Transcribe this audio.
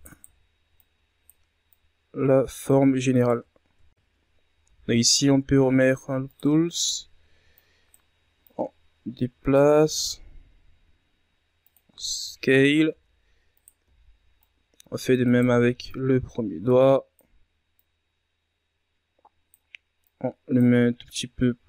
la forme générale. Donc ici on peut remettre un tools, on déplace, scale, on fait de même avec le premier doigt, on le met un tout petit peu